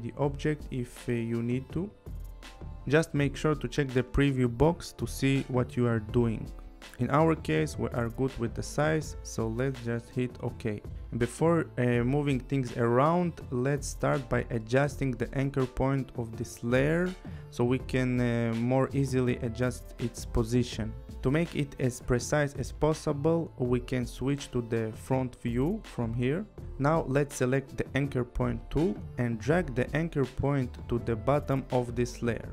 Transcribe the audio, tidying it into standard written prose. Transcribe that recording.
the object if you need to. Just make sure to check the preview box to see what you are doing. In our case, we are good with the size, so let's just hit OK. Before moving things around, let's start by adjusting the anchor point of this layer so we can more easily adjust its position. To make it as precise as possible, we can switch to the front view from here. Now let's select the anchor point tool and drag the anchor point to the bottom of this layer.